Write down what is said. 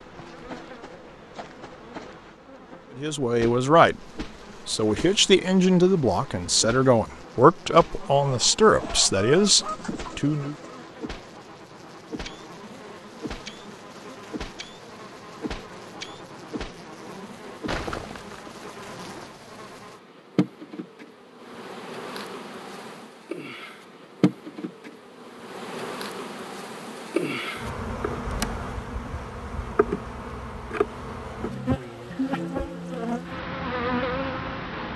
His way was right, so we hitched the engine to the block and set her going. Worked up on the stirrups, that is. 2 new.